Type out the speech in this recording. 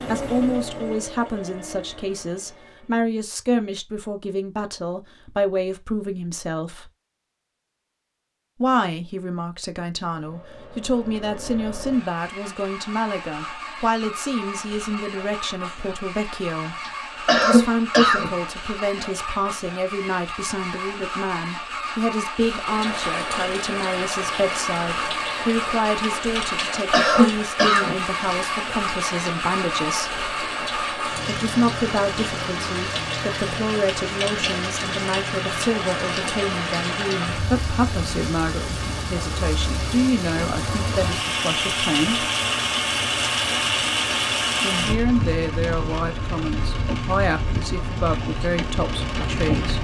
As almost always happens in such cases, Marius skirmished before giving battle, by way of proving himself. "Why," he remarked to Gaetano, "you told me that Signor Sinbad was going to Malaga, while it seems he is in the direction of Porto Vecchio." It was found difficult to prevent his passing every night beside the wounded man. He had his big armchair carried to Marius's bedside. He required his daughter to take the finest linen in the house for compresses and bandages. It was not without difficulty that the chlorinated lotions and the nitrate of silver overcame the gangrene. "But Papa," said Margaret with hesitation, "do you know, I think that is the flush of pain." And here and there are wide commons, high up as if above the very tops of the trees.